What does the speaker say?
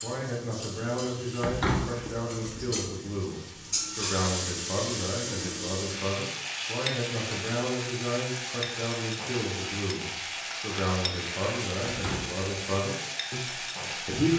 Why has not the brown of his eyes been crushed out and filled with blue? The brown of his father's eyes and his father's father? Why has not the brown of his eyes crushed out and filled with blue? The brown of his father's eyes and his father's father? If we